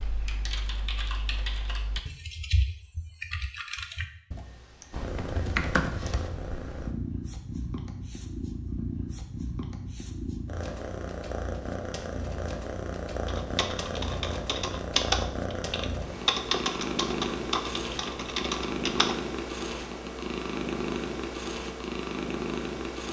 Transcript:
(no speech)